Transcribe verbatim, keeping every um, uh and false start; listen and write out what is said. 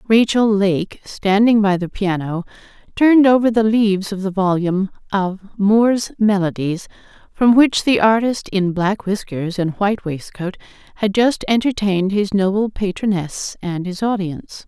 Rachel Lake, standing by the piano, turned over the leaves of the volume of Moore's Melodies, from which the artist in black whiskers and white waistcoat had just entertained his noble patroness and his audience.